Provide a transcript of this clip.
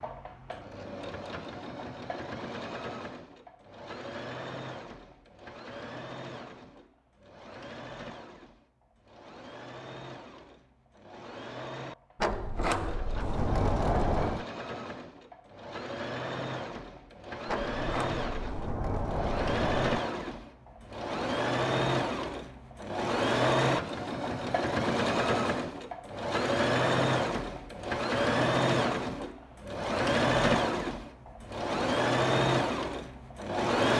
(no speech)